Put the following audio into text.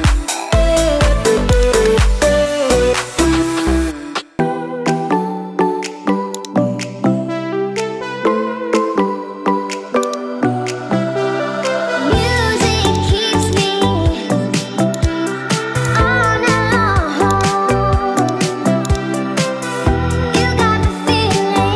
(no speech)